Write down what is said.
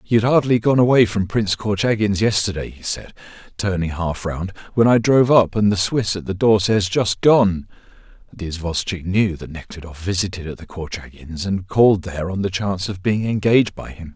"You'd hardly gone away from Prince Korchagin's yesterday," he said, turning half round, "when I drove up, and the Swiss at the door says, 'Just gone.'" The izvozchik knew that Nekhludoff visited at the Korchagins and called there on the chance of being engaged by him.